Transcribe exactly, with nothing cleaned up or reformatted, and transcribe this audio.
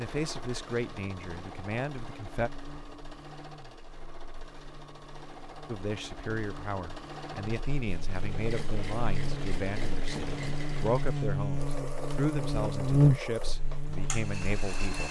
In the face of this great danger, the command of the Confederate of their superior power, and the Athenians, having made up their minds to abandon their city, broke up their homes, threw themselves into their ships, and became a naval people.